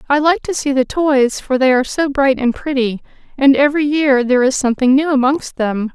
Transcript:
I like to see the toys, for they are so bright and pretty, and every year there is something new amongst them.